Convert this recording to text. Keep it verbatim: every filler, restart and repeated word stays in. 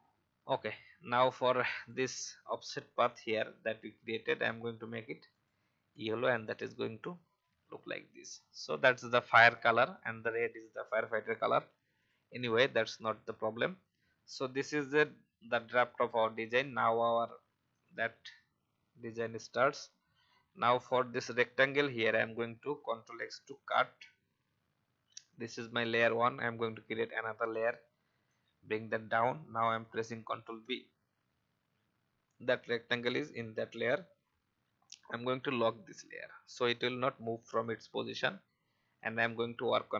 Okay, now for this offset path here that we created, I am going to make it yellow, and that is going to look like this. So that's the fire color and the red is the firefighter color. Anyway, that's not the problem. So this is the the draft of our design. Now our that design starts. Now for this rectangle here, I am going to control X to cut. This is my layer one. I am going to create another layer, bring that down. Now I am pressing control V. That rectangle is in that layer. I am going to lock this layer so it will not move from its position, and I am going to work on